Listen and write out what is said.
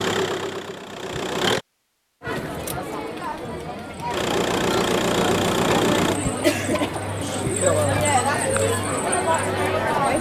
(no speech)